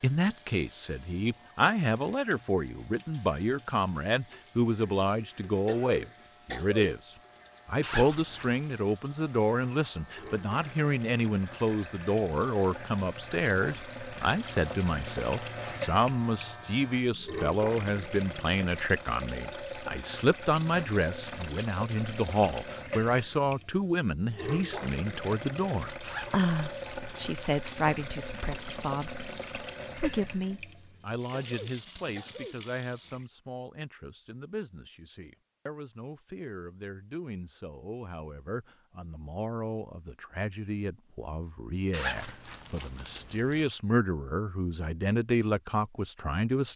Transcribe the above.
"In that case," said he, "I have a letter for you, written by your comrade, who was obliged to go away. Here it is." I pulled the string that opens the door and listened, but not hearing anyone close the door or come upstairs, I said to myself, "Some mischievous fellow has been playing a trick on me." I slipped on my dress and went out into the hall, where I saw two women hastening toward the door. She said, striving to suppress a sob, "forgive me." I lodge at his place because I have some small interest in the business, you see. There was no fear of their doing so, however, on the morrow of the tragedy at Poivriere, for the mysterious murderer, whose identity Lecoq was trying to establish,